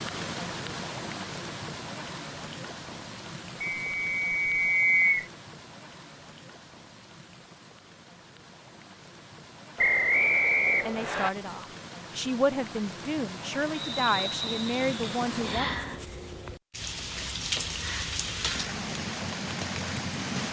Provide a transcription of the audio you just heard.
And they started off. She would have been doomed surely to die if she had married the one who was.